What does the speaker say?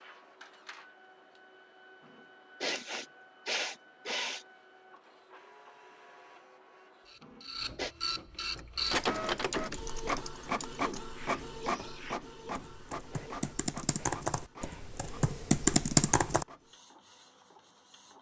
(no speech)